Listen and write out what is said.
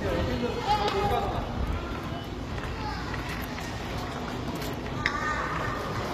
(no speech)